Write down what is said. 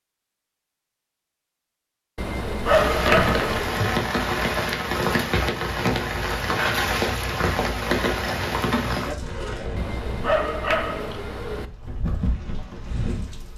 (no speech)